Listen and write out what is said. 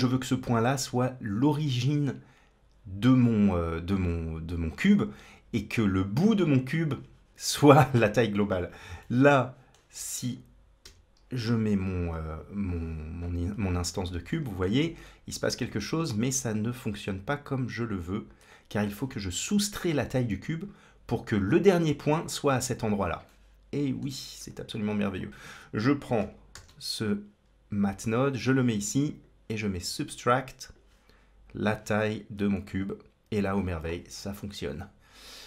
Je veux que ce point-là soit l'origine de mon cube et que le bout de mon cube soit la taille globale. Là, si je mets mon instance de cube, vous voyez, il se passe quelque chose, mais ça ne fonctionne pas comme je le veux, car il faut que je soustrais la taille du cube pour que le dernier point soit à cet endroit-là. Et oui, c'est absolument merveilleux. Je prends ce math node, je le mets ici, et je mets subtract la taille de mon cube. Et là, aux merveilles, ça fonctionne.